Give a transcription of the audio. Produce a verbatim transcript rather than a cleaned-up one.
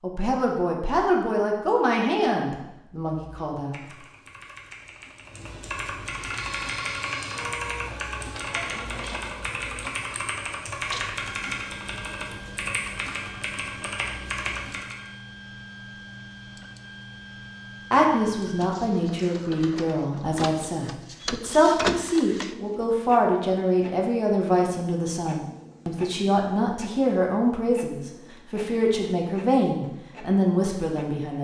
Oh, Paddler Boy, Paddler Boy, let go my hand, the monkey called out. Agnes was not by nature a greedy girl, as I've said, but self-conceit will go far to generate every other vice under the sun, and that she ought not to hear her own praises, for fear it should make her vain, and then whisper them behind